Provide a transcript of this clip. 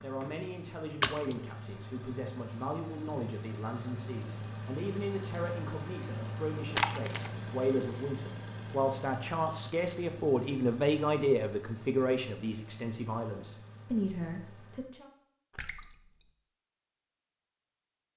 There are many intelligent whaling captains who possess much valuable knowledge of these lands and seas, and even in the terra incognita of Frobisher Strait, whalers of Winton, whilst our charts scarcely afford even a vague idea of the configuration of these extensive islands. I need her to chop.